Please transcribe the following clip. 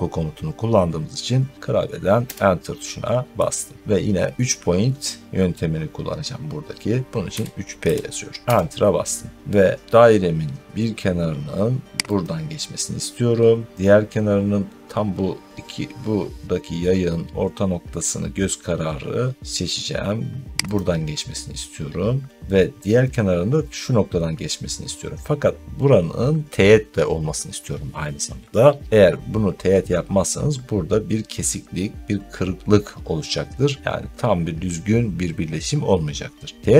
o komutunu kullandığımız için klavyeden Enter tuşuna bastım. Ve yine 3 point yöntemini kullanacağım buradaki. Bunun için 3P yazıyorum. Enter'a bastım. Ve dairemin bir kenarının buradan geçmesini istiyorum. Diğer kenarının tam buradaki yayın orta noktasını göz kararı seçeceğim. Buradan geçmesini istiyorum. Ve diğer kenarında şu noktadan geçmesini istiyorum. Fakat buranın teğet de olmasını istiyorum aynı zamanda. Eğer bunu teğet yapmazsanız burada bir kesiklik, bir kırıklık oluşacaktır. Yani tam bir düzgün bir birleşim olmayacaktır.